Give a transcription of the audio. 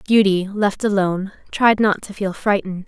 Beauty, left alone, tried not to feel frightened.